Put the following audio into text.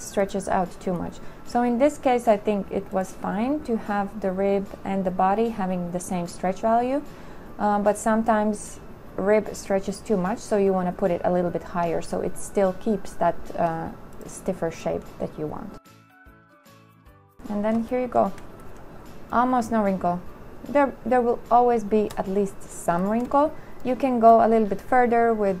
stretches out too much. So in this case, I think it was fine to have the rib and the body having the same stretch value, but sometimes rib stretches too much, so you want to put it a little bit higher so it still keeps that stiffer shape that you want. And then here you go. Almost no wrinkle. There will always be at least some wrinkle. You can go a little bit further with